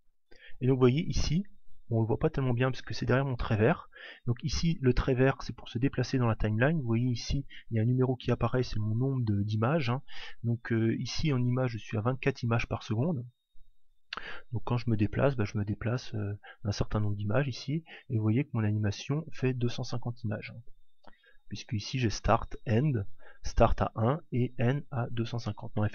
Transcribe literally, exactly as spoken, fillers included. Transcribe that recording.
Et donc vous voyez ici, bon, on le voit pas tellement bien parce que c'est derrière mon trait vert. Donc ici le trait vert c'est pour se déplacer dans la timeline. Vous voyez ici il y a un numéro qui apparaît, c'est mon nombre d'images. Hein. Donc euh, ici en images je suis à vingt-quatre images par seconde. Donc quand je me déplace, bah, je me déplace euh, un certain nombre d'images ici. Et vous voyez que mon animation fait deux cent cinquante images. Puisque ici j'ai start, end, start à un et end à deux cent cinquante. Non,